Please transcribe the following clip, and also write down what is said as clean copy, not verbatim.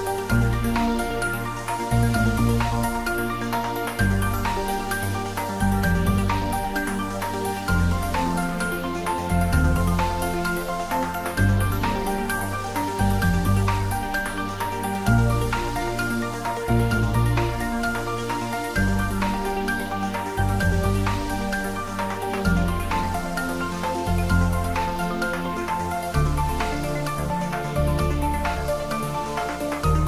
(no speech)